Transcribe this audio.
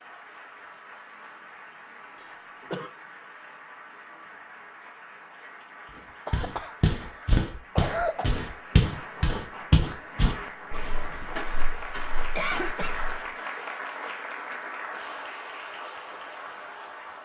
(no speech)